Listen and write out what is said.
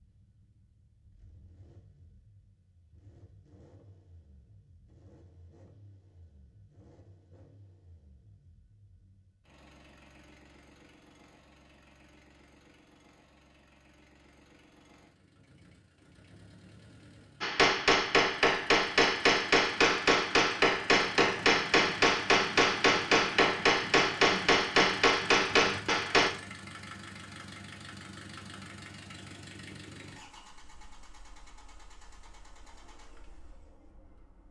(no speech)